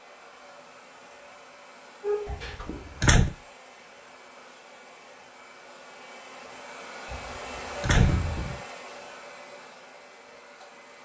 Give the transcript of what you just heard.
(no speech)